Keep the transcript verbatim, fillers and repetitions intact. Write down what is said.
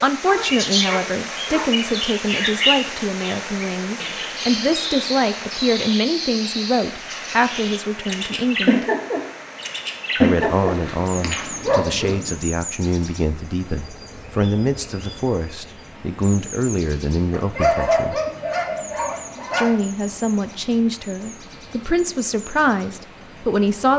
Unfortunately, however, Dickens had taken a dislike to American ways, and this dislike appeared in many things he wrote after his return to England. I read on and on till the shades of the afternoon began to deepen, for in the midst of the forest it gleamed earlier than in the open country. Journey has somewhat changed her. The prince was surprised, but when he saw